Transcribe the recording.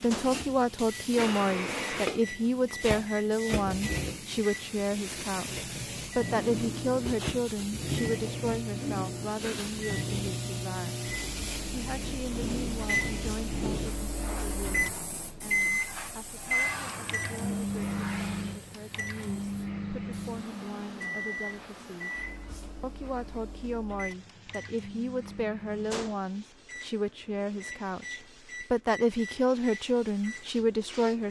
Then Tokiwa told Kiyomori that if he would spare her little one, she would share his couch, but that if he killed her children, she would destroy herself rather than yield to his desire. Heihachi in the meanwhile rejoined Falcon and Falcon, and after telling him of the joy with which his son had heard the news, put before him wine and other delicacies. Tokiwa told Kiyomori that if he would spare her little ones, she would share his couch, but that if he killed her children, she would destroy herself.